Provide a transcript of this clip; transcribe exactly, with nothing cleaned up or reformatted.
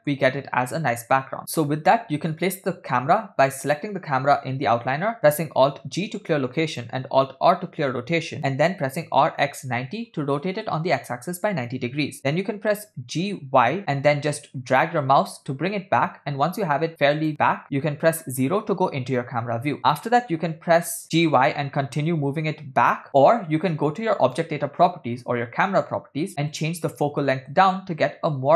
we get it as a nice background. So with that, you can place the camera by selecting the camera in the outliner, pressing Alt G to clear location and Alt R to clear rotation, and then pressing R X ninety to rotate it on the x-axis by ninety degrees. Then you can press G Y and then just drag your mouse to bring it back, and once you have it fairly back, you can press zero to go into your camera view. After that, you can press G Y and continue moving it back, or you can go to your object data properties or your camera properties and change the focal length down to get a more